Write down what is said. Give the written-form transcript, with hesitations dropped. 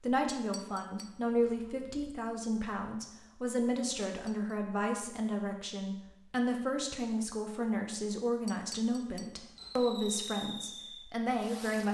The Nightingale Fund, now nearly £50,000, was administered under her advice and direction, and the first training school for nurses organized and opened, full of his friends, and they very much